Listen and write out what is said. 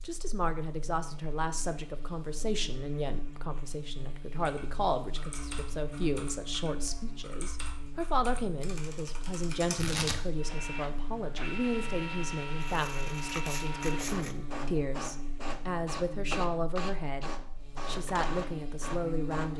Just as Margaret had exhausted her last subject of conversation, and yet conversation that could hardly be called, which consisted of so few and such short speeches, her father came in, and with his pleasant gentlemanly courteousness of apology, reinstated his name and family in Mr. Fenton's good opinion. Tears. As, with her shawl over her head, she sat looking at the slowly rounding